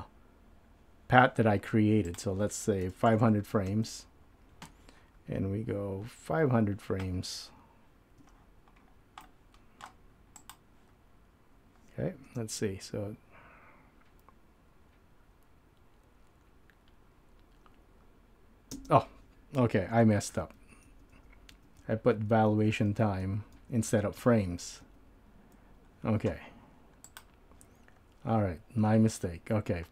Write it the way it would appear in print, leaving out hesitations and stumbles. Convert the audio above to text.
path that I created. So let's say 500 frames, and we go 500 frames. Okay, let's see. So oh, okay, I messed up. I put valuation time instead of frames. Okay. All right, my mistake. Okay,